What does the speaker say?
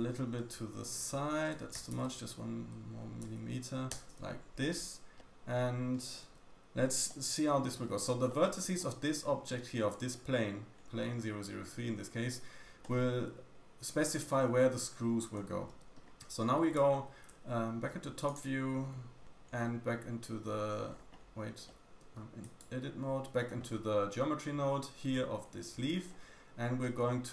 a little bit to the side. That's too much, just 1 more millimeter, like this. And let's see how this will go. So the vertices of this object here, of this plane 003 in this case, will specify where the screws will go. So now we go back into top view and back into the, wait, I'm in edit mode, back into the geometry node here of this leaf, and we're going to